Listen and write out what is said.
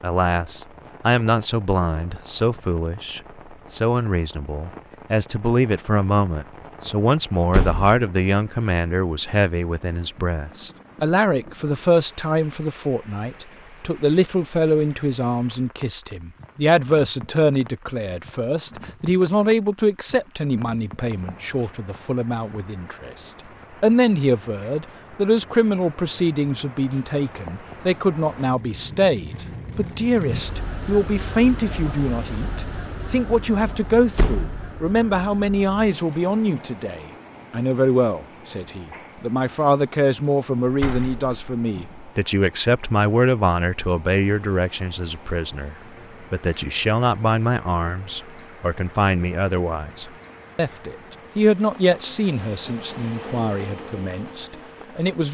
Alas, I am not so blind, so foolish, so unreasonable, as to believe it for a moment. So once more the heart of the young commander was heavy within his breast. Alaric, for the first time for the fortnight, took the little fellow into his arms and kissed him. The adverse attorney declared first that he was not able to accept any money payment short of the full amount with interest, and then he averred that as criminal proceedings had been taken, they could not now be stayed. "But dearest, you will be faint if you do not eat. Think what you have to go through. Remember how many eyes will be on you today." "I know very well," said he, "that my father cares more for Marie than he does for me." "That you accept my word of honor to obey your directions as a prisoner, but that you shall not bind my arms or confine me otherwise." Left it. He had not yet seen her since the inquiry had commenced, and it was